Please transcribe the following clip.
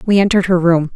We entered her room.